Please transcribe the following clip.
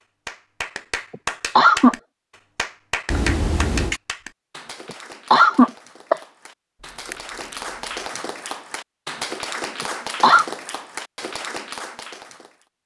(no speech)